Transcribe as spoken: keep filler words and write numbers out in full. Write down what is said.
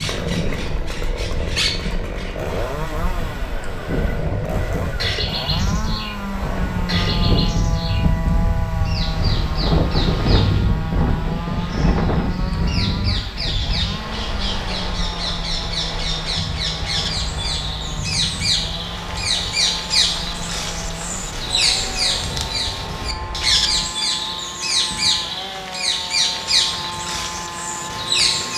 (no speech)